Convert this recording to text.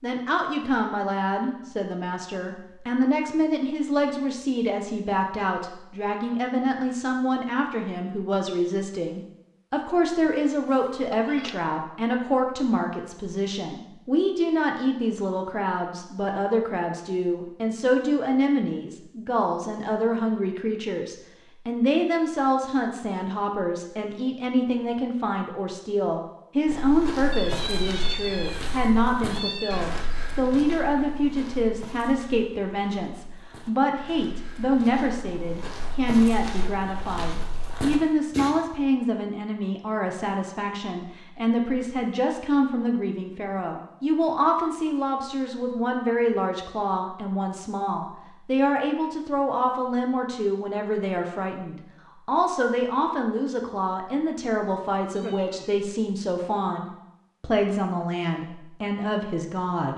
"Then out you come, my lad," said the master, and the next minute his legs were seized as he backed out, dragging evidently someone after him who was resisting. Of course there is a rope to every trap and a cork to mark its position. We do not eat these little crabs, but other crabs do, and so do anemones, gulls, and other hungry creatures, and they themselves hunt sandhoppers and eat anything they can find or steal. His own purpose, it is true, had not been fulfilled. The leader of the fugitives had escaped their vengeance, but hate, though never sated, can yet be gratified. Even the smallest pangs of an enemy are a satisfaction, and the priest had just come from the grieving pharaoh. You will often see lobsters with one very large claw and one small. They are able to throw off a limb or two whenever they are frightened. Also, they often lose a claw in the terrible fights of which they seem so fond. Plagues on the land, and of his God.